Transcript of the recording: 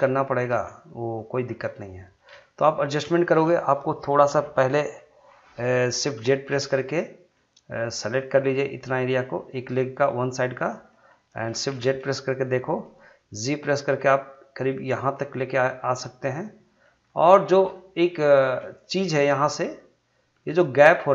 करना पड़ेगा, वो कोई दिक्कत नहीं है। तो आप एडजस्टमेंट करोगे, आपको थोड़ा सा पहले शिफ्ट जेड प्रेस करके सेलेक्ट कर लीजिए इतना एरिया को, एक लेग का वन साइड का, एंड शिफ्ट जेड प्रेस करके देखो, जी प्रेस करके आप करीब यहाँ तक लेके आ सकते हैं। और जो एक चीज़ है यहाँ से, ये जो गैप हो